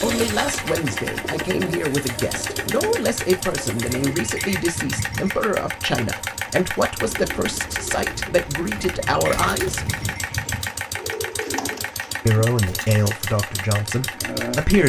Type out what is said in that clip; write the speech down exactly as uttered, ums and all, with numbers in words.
Only last Wednesday, I came here with a guest, no less a person than a recently deceased Emperor of China. And what was the first sight that greeted our eyes? Hero in the ale for Doctor Johnson appeared